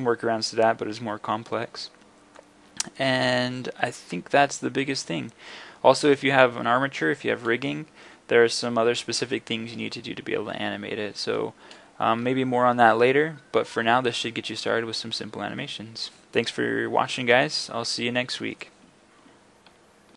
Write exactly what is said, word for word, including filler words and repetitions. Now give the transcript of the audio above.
workarounds to that, but it's more complex. And I think that's the biggest thing. Also, if you have an armature, if you have rigging, there are some other specific things you need to do to be able to animate it. So um, maybe more on that later, but for now this should get you started with some simple animations. Thanks for watching, guys. I'll see you next week.